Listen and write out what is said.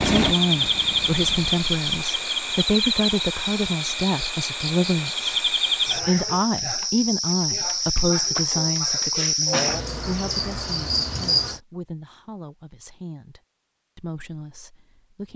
so long were his contemporaries that they regarded the cardinal's death as a deliverance. And even I, opposed the designs of the great man who held the destinies of Paris within the hollow of his hand, motionless, looking